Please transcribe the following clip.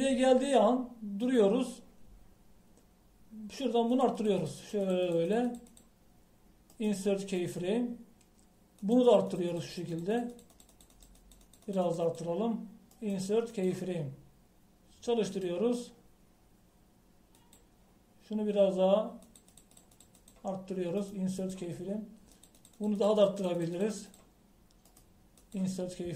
Geldiği an duruyoruz. Şuradan bunu arttırıyoruz. Şöyle. Insert keyframe. Bunu da arttırıyoruz şu şekilde. Biraz da arttıralım. Insert keyframe. Çalıştırıyoruz. Şunu biraz daha arttırıyoruz. Insert keyframe. Bunu daha da arttırabiliriz. Insert keyframe.